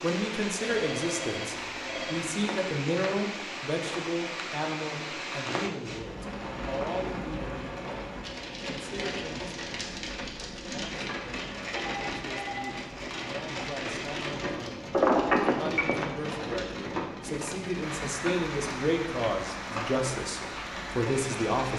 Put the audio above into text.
When we consider existence, we see that the mineral, vegetable, animal, and human worlds are all considered succeeded in sustaining this great cause of justice, for this is the office